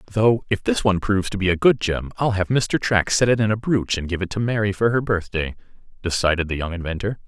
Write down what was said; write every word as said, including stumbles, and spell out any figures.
Though, if this one proves to be a good gem, I'll have Mister Track set it in a brooch and give it to Mary for her birthday, decided the young inventor.